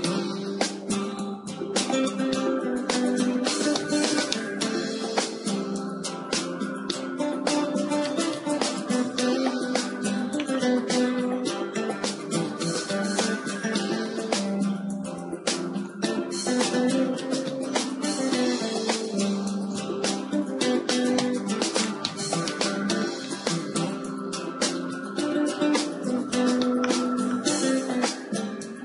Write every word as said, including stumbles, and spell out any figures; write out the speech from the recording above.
(no speech)